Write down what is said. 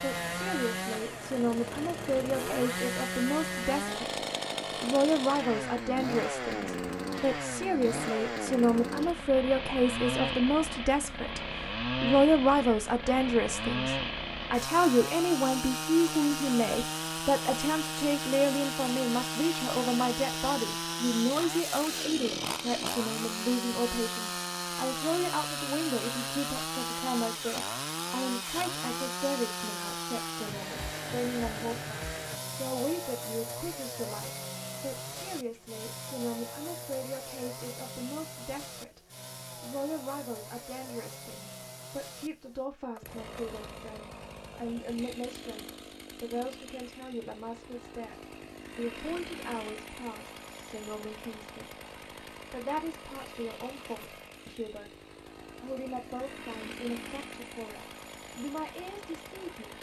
But seriously, Tsunami cannot fail your place is of the most desperate. Royal rivals are dangerous things. But seriously, Tsunami cannot fail your case is of the most desperate. Royal rivals are dangerous things. I tell you, anyone be he whom he may, that attempts to take Lilian from me must reach her over my dead body. You noisy old idiot, said Tsunami, losing all patience. I will throw you out of the window if you keep up such a clamor as this. I am quite at your service now, said Tsunami, turning on horseback. So away with you, quick as you like. But seriously, Tsunami, I'm afraid your case is of the most desperate. Royal rivals are dangerous things. But keep the door fast, my prudent friend, and mistress. The girls who can tell you that master is dead. The appointed hour is past, said Roman Kingsley. But that is partly your own fault, Hubert, holding up both sides in a fractured horror. Do my ears deceive me?